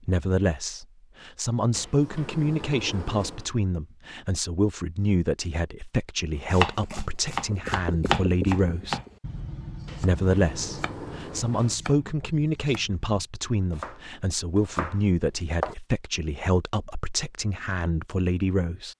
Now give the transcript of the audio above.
Nevertheless, some unspoken communication passed between them, and Sir Wilfrid knew that he had effectually held up a protecting hand for Lady Rose. Nevertheless, some unspoken communication passed between them, and Sir Wilfrid knew that he had effectually held up a protecting hand for Lady Rose.